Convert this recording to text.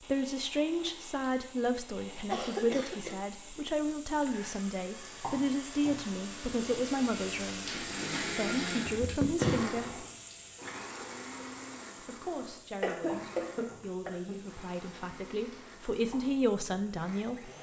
"There is a strange, sad love story connected with it," he said, "which I will tell you some day, but it is dear to me because it was my mother's ring." Then he drew it from his finger. "Of course, Jerry would," the old lady replied emphatically, "for isn't he your son Daniel?